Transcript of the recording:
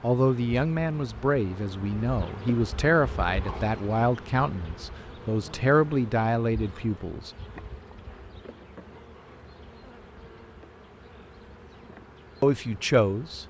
Although the young man was brave, as we know, he was terrified at that wild countenance, those terribly dilated pupils. If you chose,